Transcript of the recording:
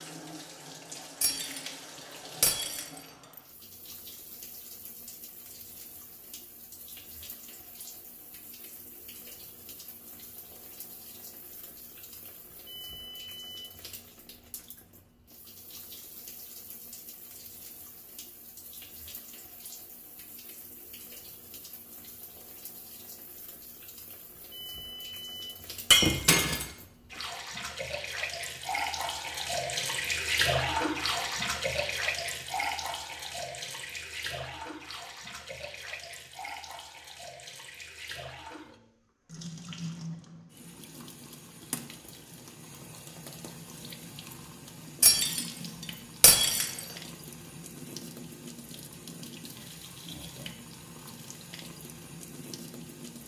(no speech)